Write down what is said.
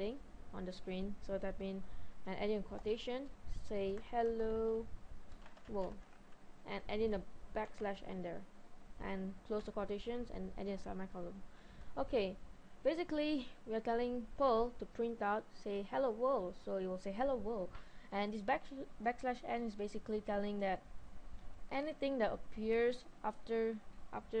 on the screen. So type in and add in quotation, say hello world, and add in a backslash enter, and close the quotations and add in a semicolon. Okay, basically we are telling Perl to print out, say hello world, so it will say hello world. And this backslash n is basically telling that anything that appears after